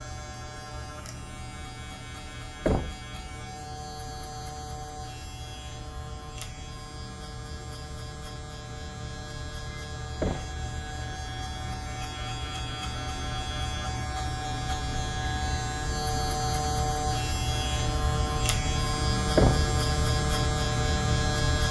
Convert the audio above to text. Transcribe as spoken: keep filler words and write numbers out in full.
(no speech)